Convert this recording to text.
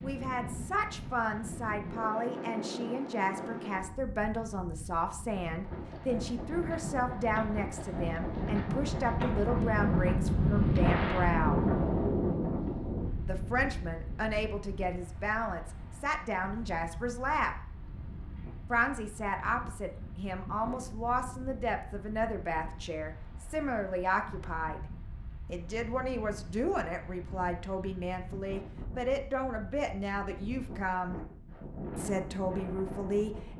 We've had such fun, sighed Polly, and she and Jasper cast their bundles on the soft sand. Then she threw herself down next to them and pushed up the little brown rings from her damp brow. The Frenchman, unable to get his balance, sat down in Jasper's lap. Phronsie sat opposite him, almost lost in the depths of another bath chair, similarly occupied. "It did when he was doing it," replied Toby manfully, "but it don't a bit now that you've come," said Toby ruefully,